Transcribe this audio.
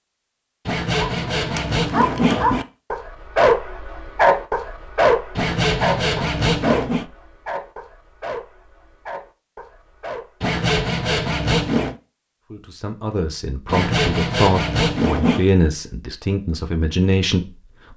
To some others in promptitude of thought, or in clearness and distinctness of imagination,